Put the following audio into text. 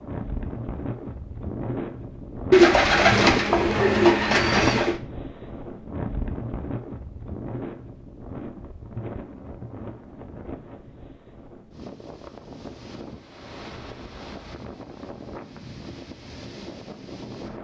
(no speech)